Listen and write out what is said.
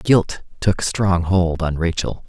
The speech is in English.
Guilt took strong hold on Rachel.